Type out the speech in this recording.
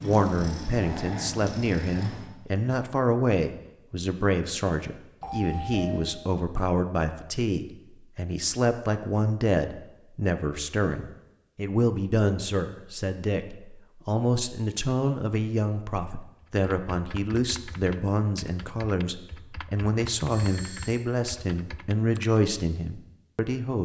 Warner and Pennington slept near him, and not far away was a brave sergeant. Even he was overpowered by fatigue, and he slept like one dead, never stirring. "It will be done, sir," said Dick, almost in the tone of a young prophet. Thereupon he loosed their bonds and collars, and when they saw him they blessed him and rejoiced in him. "Pretty ho!"